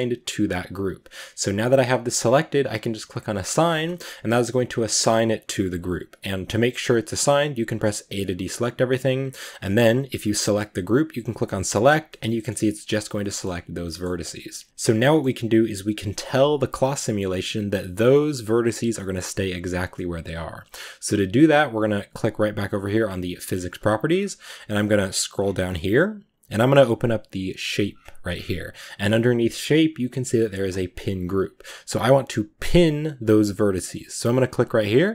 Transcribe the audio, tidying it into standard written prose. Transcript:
to that group. So now that I have this selected, I can just click on assign, and that is going to assign it to the group. And to make sure it's assigned, you can press A to deselect everything. And then if you select the group, you can click on select, and you can see it's just going to select those vertices. So now what we can do is we can tell the class simulation that those vertices are going to stay exactly where they are. So to do that, we're going to click right back over here on the physics properties, and I'm going to scroll down here. And I'm going to open up the shape right here. And underneath shape, you can see that there is a pin group. So I want to pin those vertices. So I'm going to click right here.